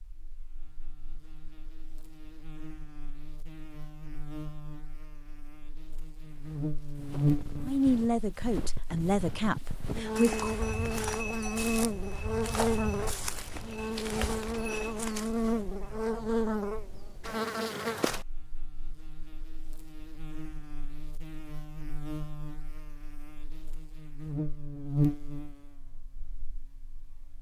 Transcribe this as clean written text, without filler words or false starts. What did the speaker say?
Tiny leather coat and leather cap with